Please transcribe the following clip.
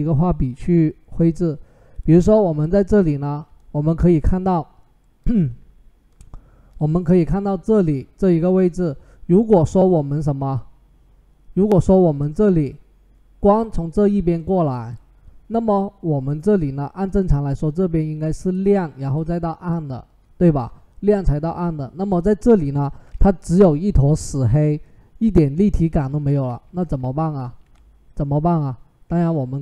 一个画笔去绘制。比如说我们在这里呢，我们可以看到这里这一个位置，如果说我们这里光从这一边过来，那么我们这里呢，按正常来说这边应该是亮，然后再到暗的，对吧？亮才到暗的。那么在这里呢，它只有一坨死黑，一点立体感都没有了，那怎么办啊？当然我们